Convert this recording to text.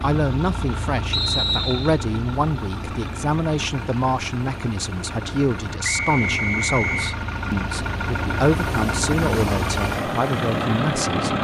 I learned nothing fresh except that already in 1 week the examination of the Martian mechanisms had yielded astonishing results. Would be overcome sooner or later by the working masses.